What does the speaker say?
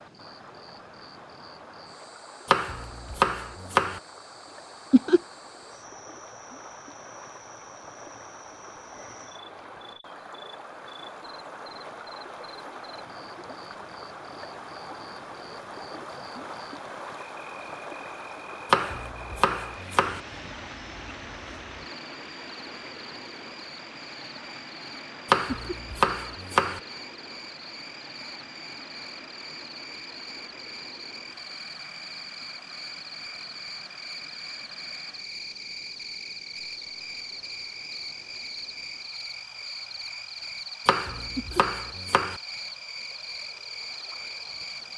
(no speech)